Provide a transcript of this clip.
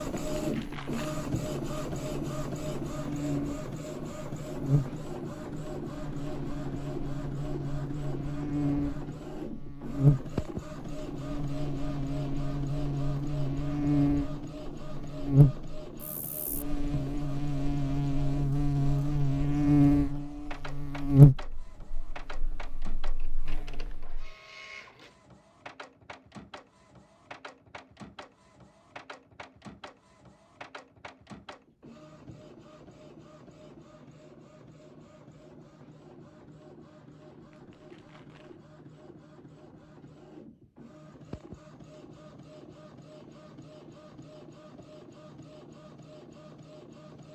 (no speech)